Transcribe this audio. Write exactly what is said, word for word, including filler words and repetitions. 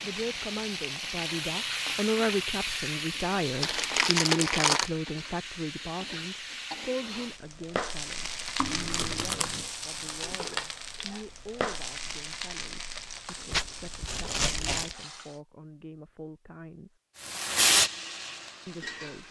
Brigade Commandant Pradida, honorary captain retired in the military clothing factory department, called him a game talent. He knew well that the warrior knew all about game talent. It was such a chapter in life and fork on game of all kinds. In the show,